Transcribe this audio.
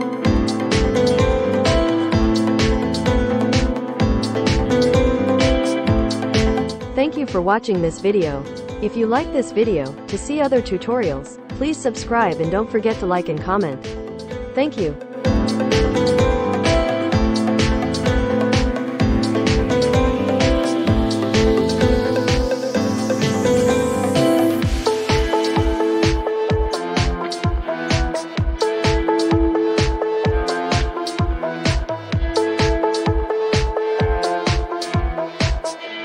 Thank you for watching this video. If you like this video, to see other tutorials, please subscribe and don't forget to like and comment. Thank you.